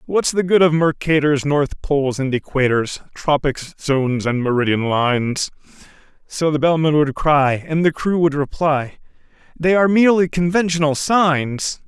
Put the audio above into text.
What's the good of Mercator's North Poles and Equators, tropics, zones, and meridian lines? So the bellman would cry, and the crew would reply, "They are merely conventional signs."